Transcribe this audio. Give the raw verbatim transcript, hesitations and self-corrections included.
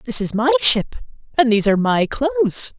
This is my ship, and these are my clothes.